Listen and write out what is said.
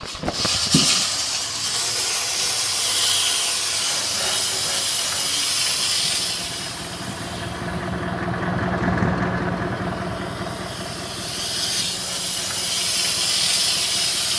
(no speech)